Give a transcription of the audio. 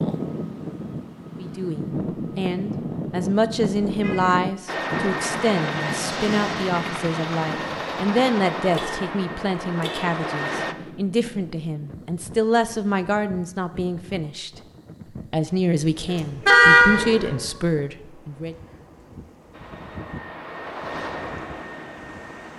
be doing, and, as much as in him lies, to extend and spin out the offices of life, and then let death take me planting my cabbages, indifferent to him, and still less of my gardens not being finished. As near as we can, be booted and spurred, and ready.